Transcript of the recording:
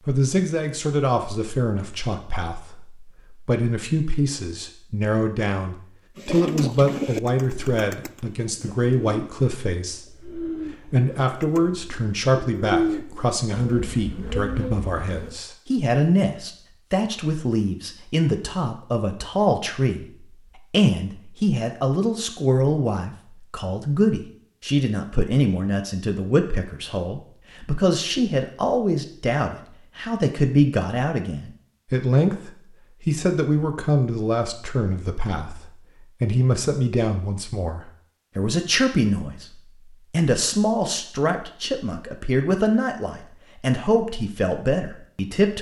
For the zigzag started off as a fair enough chalk path, but in a few pieces narrowed down till it was but a whiter thread against the gray-white cliff face, and afterwards turned sharply back, crossing 100 feet direct above our heads. He had a nest, thatched with leaves, in the top of a tall tree, and he had a little squirrel wife called Goody. She did not put any more nuts into the woodpecker's hole, because she had always doubted how they could be got out again. At length, he said that we were come to the last turn of the path, and he must set me down once more. There was a chirpy noise, and a small striped chipmunk appeared with a nightlight, and hoped he felt better. He tiptoed